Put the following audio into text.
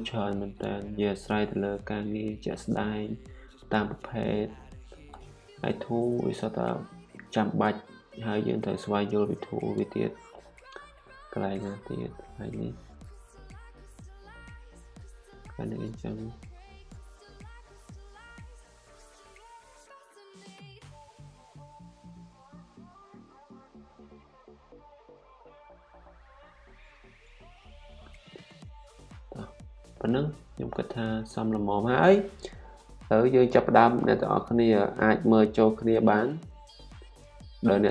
trời mình tên giờ sai từ lơ càng nghe chả đai tam phê ai thu sao ta chăm bạch hai dân thời xoay vô bị thu bị tiệt cái này là tiệt hay đi cái này chẳng phần nâng nhóm cách xong là mồm ấy tới dương chấp đam để tỏ khả ai mơ cho khả bán đời